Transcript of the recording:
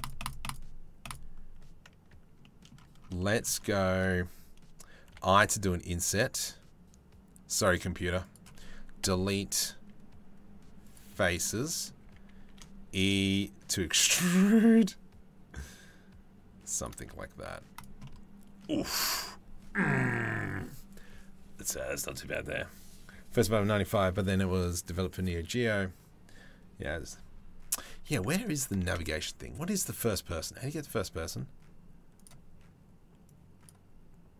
Let's go I to do an inset. Sorry, computer. Delete faces. E to extrude. Something like that. Oof. That's not too bad there. First part of 95, but then it was developed for Neo Geo. Yeah, where is the navigation thing? What is the first person? How do you get the first person?